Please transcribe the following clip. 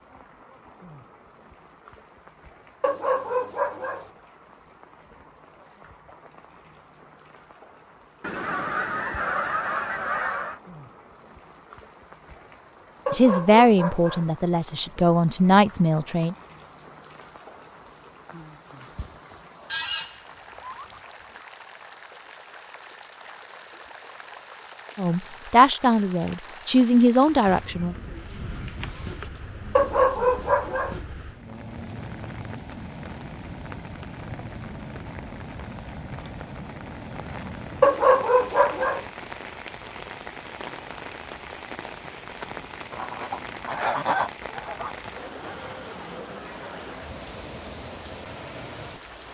It is very important that the letter should go on tonight's mail train. Home dashed down the road, choosing his own direction.